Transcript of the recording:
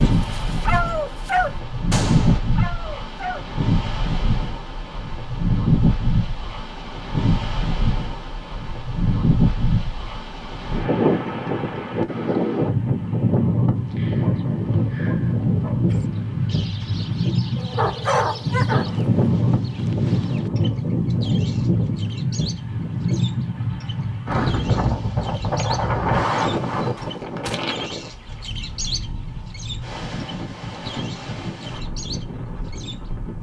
(no speech)